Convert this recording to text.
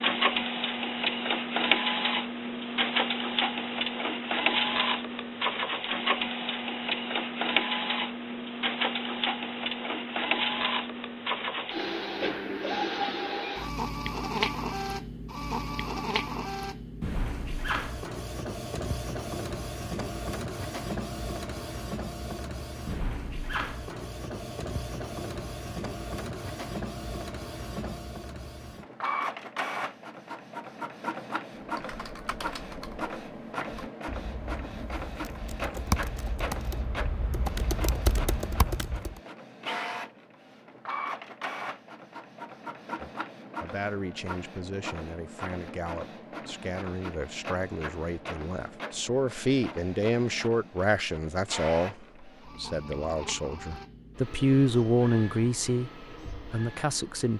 Battery changed position at a frantic gallop, scattering the stragglers right and left. Sore feet and damn short rations, that's all, said the loud soldier. The pews are worn and greasy, and the cassocks in